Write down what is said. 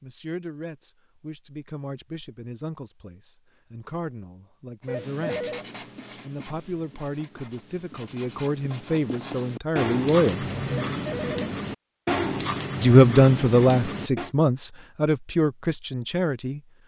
Monsieur de Retz wished to become archbishop in his uncle's place, and cardinal, like Mazarin, and the popular party could with difficulty accord him favours so entirely loyal. You have done for the last 6 months, out of pure Christian charity,